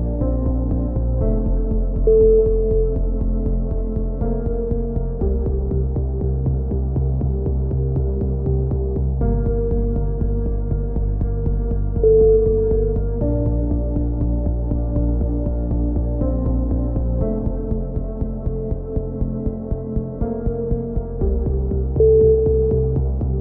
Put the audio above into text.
(no speech)